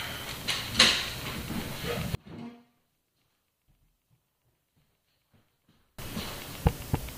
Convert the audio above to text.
(no speech)